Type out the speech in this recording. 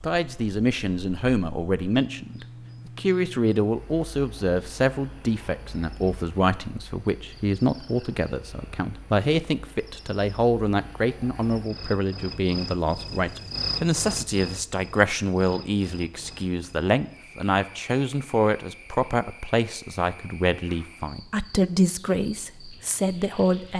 Besides these omissions in Homer already mentioned, the curious reader will also observe several defects in that author's writings for which he is not altogether so accountable. I here think fit to lay hold on that great and honourable privilege of being the last writer. The necessity of this digression will easily excuse the length, and I have chosen for it as proper a place as I could readily find. "Utter disgrace," said the old